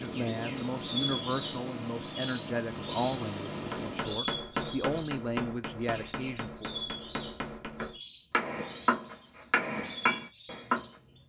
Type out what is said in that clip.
Man, the most universal and most energetic of all languages, in short, the only language he had occasion for.